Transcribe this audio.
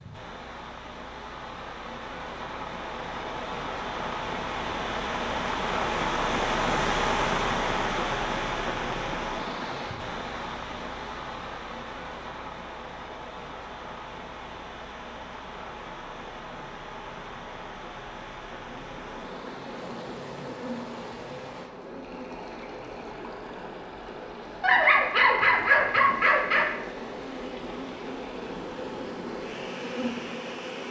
(no speech)